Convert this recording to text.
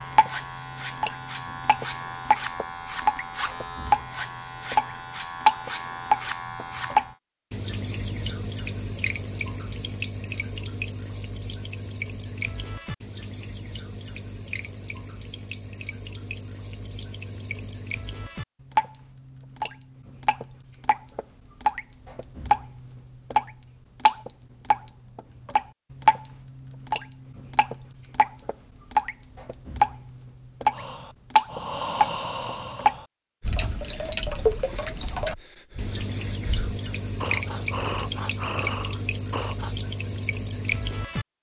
(no speech)